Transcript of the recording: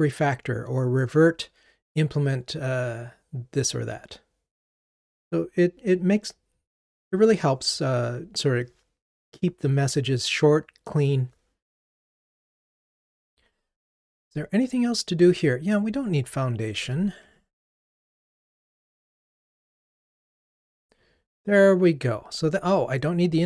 refactor or revert, implement this or that. So it really helps sort of keep the messages short, clean. Is there anything else to do here? Yeah, we don't need foundation. There we go. So I don't need the